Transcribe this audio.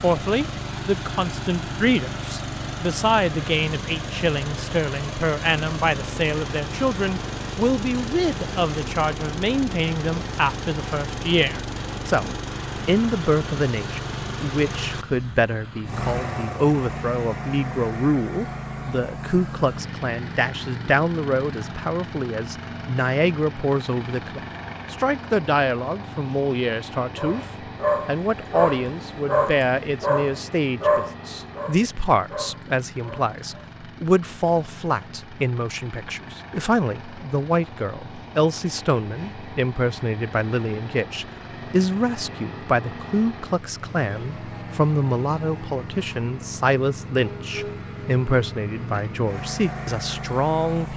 Fourthly, the constant breeders. Beside the gain of 8 shillings sterling per annum by the sale of their children, will be rid of the charge of maintaining them after the first year. So, in the birth of a nation, which could better be called the overthrow of Negro rule, the Ku Klux Klan dashes down the road as powerfully as Niagara pours over the cliff. Strike the dialogue from Molière's Tartuffe, and what audience would bear its mere stage visits? These parts, as he implies, would fall flat in motion pictures. Finally, the white girl, Elsie Stoneman, impersonated by Lillian Gish, is rescued by the Ku Klux Klan from the mulatto politician Silas Lynch, impersonated by George Segal. A strong